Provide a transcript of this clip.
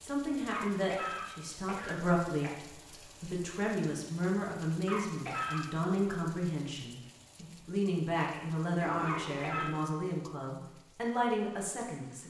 Something happened that she stopped abruptly, with a tremulous murmur of amazement and dawning comprehension, leaning back in the leather armchair at the Mausoleum Club and lighting a second cigarette.